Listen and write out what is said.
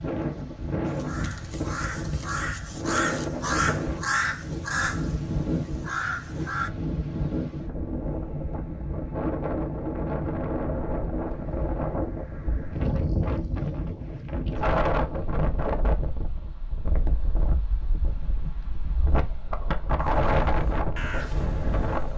(no speech)